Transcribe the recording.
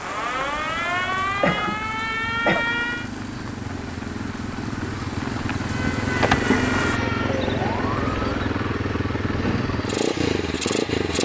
(no speech)